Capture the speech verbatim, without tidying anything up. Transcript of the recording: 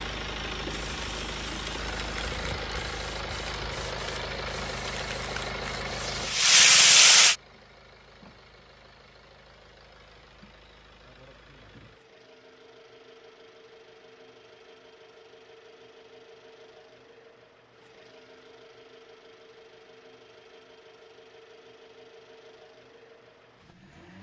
(no speech)